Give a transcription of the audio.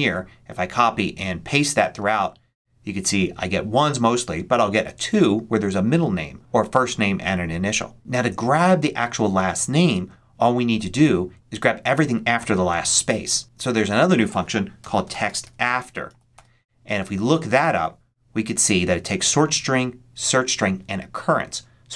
here, if I copy and paste that throughout, you can see I get 1s mostly, but I'll get a 2 where there's a middle name or a first name and an initial. Now to grab the actual last name, all we need to do is grab everything after the last space. So there's another new function called text after. And if we look that up, we could see that it takes sort string, search string, and occurrence. So